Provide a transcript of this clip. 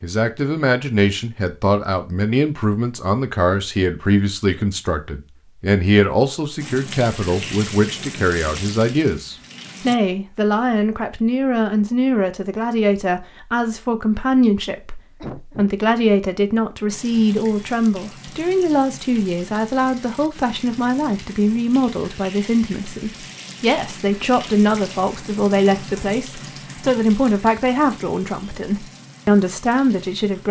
His active imagination had thought out many improvements on the cars he had previously constructed, and he had also secured capital with which to carry out his ideas. Nay, the lion crept nearer and nearer to the gladiator, as for companionship, and the gladiator did not recede or tremble. During the last 2 years I have allowed the whole fashion of my life to be remodelled by this intimacy. Yes, they chopped another fox before they left the place, so that in point of fact they have drawn Trumpeton. I understand that it should have